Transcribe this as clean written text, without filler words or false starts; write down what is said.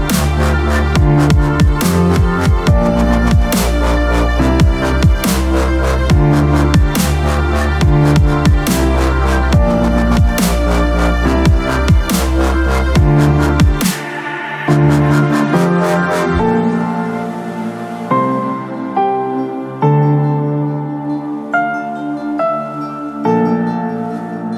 (no speech)